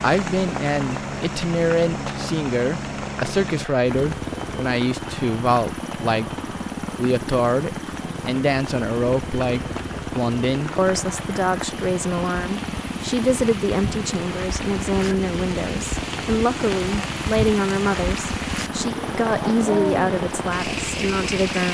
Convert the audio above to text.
I've been an itinerant singer, a circus rider, when I used to vault like leotard and dance on a rope like London. Of course, lest the dog should raise an alarm. She visited the empty chambers and examined their windows, and luckily, lighting on her mother's, she got easily out of its lattice and onto the ground.